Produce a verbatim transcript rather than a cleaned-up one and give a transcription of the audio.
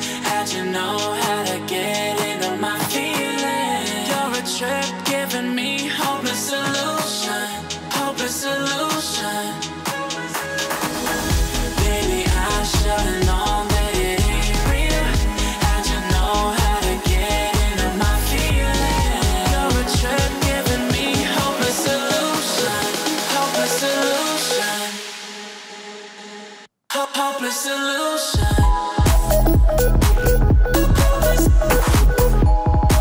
How'd you know how to get into my feelings? You're a trip giving me hopeless solution, hopeless solution. Baby, I should've known that it ain't real. How'd you know how to get into my feelings? You're a trip giving me hopeless solution, hopeless solution, Ho- hopeless solution.